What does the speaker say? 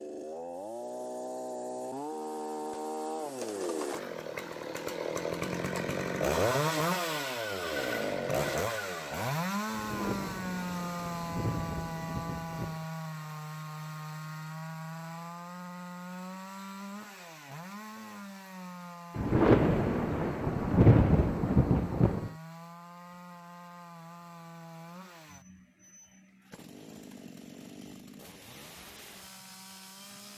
(no speech)